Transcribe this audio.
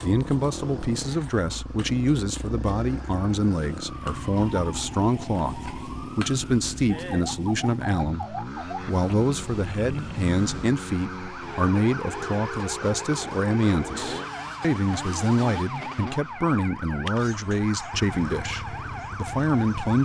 The incombustible pieces of dress which he uses for the body, arms, and legs are formed out of strong cloth, which has been steeped in a solution of alum, while those for the head, hands, and feet are made of cloth of asbestos or amianthus. Shavings was then lighted and kept burning in a large raised chafing dish. The firemen plunged